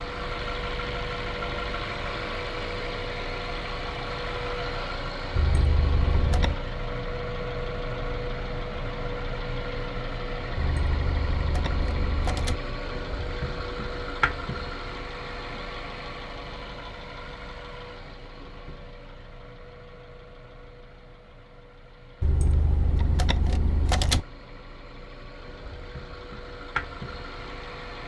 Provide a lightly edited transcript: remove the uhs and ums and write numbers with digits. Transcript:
(no speech)